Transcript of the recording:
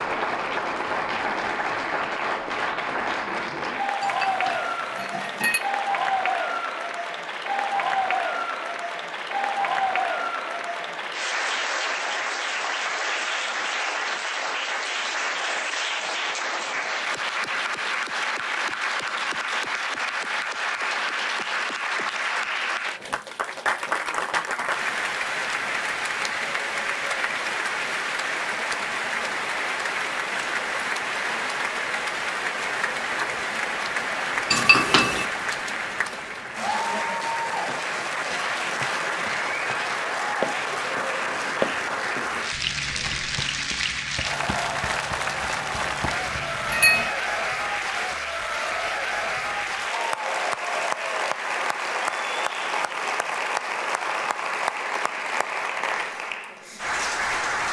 (no speech)